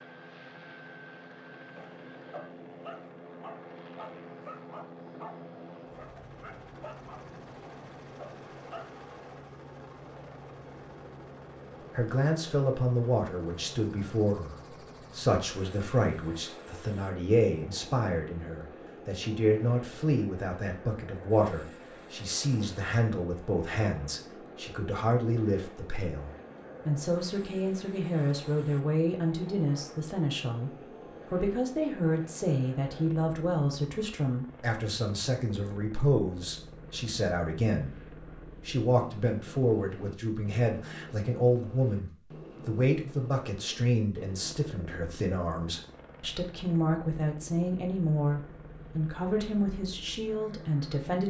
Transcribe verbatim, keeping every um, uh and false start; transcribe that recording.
Her glance fell upon the water which stood before her. Such was the fright which the Thénardier inspired in her, that she dared not flee without that bucket of water. She seized the handle with both hands. She could hardly lift the pail. And so Sir Kay and Sir Gaheris rode their way unto Dinas the Seneschal, for because they heard say that he loved well Sir Tristram. After some seconds of repose, she set out again. She walked bent forward with drooping head, like an old woman. The weight of the bucket strained and stiffened her thin arms. At King Mark without saying any more, and covered him with his shield, and defended